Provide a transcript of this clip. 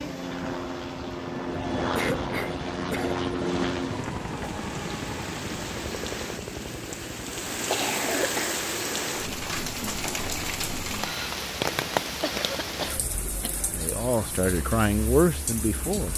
They all started crying worse than before.